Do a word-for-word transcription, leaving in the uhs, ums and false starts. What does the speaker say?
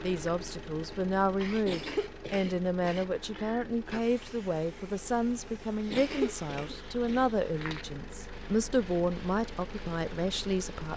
These obstacles were now removed, and in a manner which apparently paved the way for the son's becoming reconciled to another allegiance. Mr. Vaughan might occupy Rashleigh's apartment